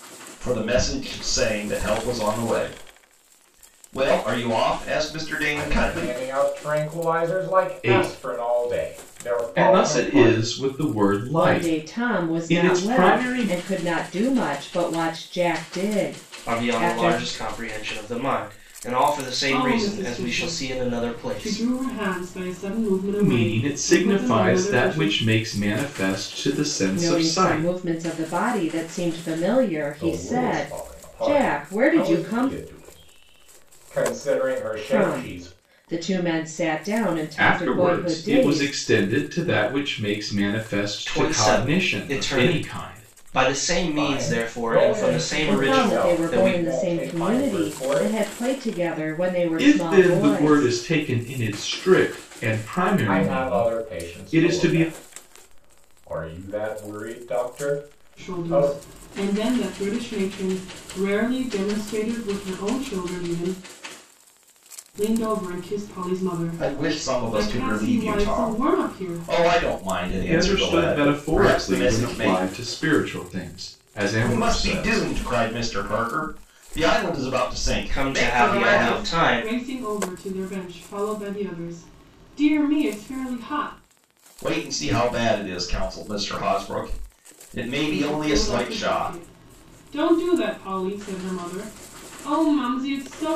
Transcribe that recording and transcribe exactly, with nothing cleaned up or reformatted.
for the message saying that help was on the way. Well, are you off? Asked Mister Damon kindly. Handing out tranquilizers like Eight. aspirin all day. And thus it is with the word light. One day Tom was In not well primary... and could not do much but watch Jack dig. Are beyond After... the largest comprehension of the mind, and all for the same oh, reason, as we shall see in another place. She drew her hands by a sudden movement away. Meaning it signifies that which makes manifest to the sense Noting of sight. Noting some movements of the body that seemed familiar, he oh, said, Jack, where did How you come from? Considering her cheese. The two men sat down and talked of boyhood days. It was extended to that which makes manifest to cognition of any kind. By the same means, therefore, and from the same original, that they were born in the same community and had played together when they were if small boys. If then the word is taken in its strict and primary I have other patients. It is to be... Are you that worried, Doctor? Shoulders. Oh. And then that British matron, rarely demonstrated with her own children even, leaned over and kissed Polly's mother. I wish some of us I could relieve you, Tom. warm up here. Oh, I don't mind an answer to that. Metaphorically when applied to spiritual things, as Ambrose must says. be doomed, cried Mister Parker. The island is about to sink. Come to have the idea of time. Racing over to their bench, followed by the others. Dear me, it's fairly hot. Wait and see how bad it is, counseled Mister Hosbrook. It may be only a slight shock. Don't do that, Polly, said her mother. Oh, Mumsy, it's so